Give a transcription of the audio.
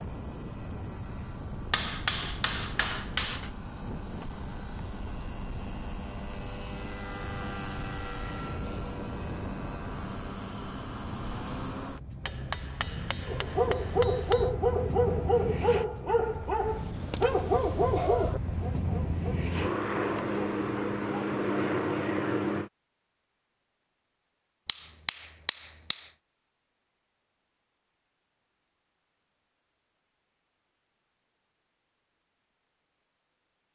(no speech)